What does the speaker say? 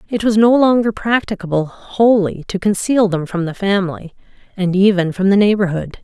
It was no longer practicable wholly to conceal them from the family, and even from the neighborhood.